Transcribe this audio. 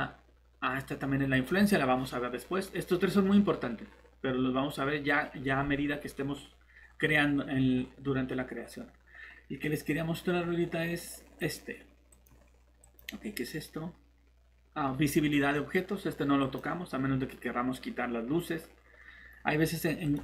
esta también es la influencia, la vamos a ver después. Estos tres son muy importantes, pero los vamos a ver ya a medida que estemos creando durante la creación. Y que les quería mostrar ahorita es este. Ok, ¿qué es esto? Visibilidad de objetos. Este no lo tocamos, a menos de que queramos quitar las luces. Hay veces en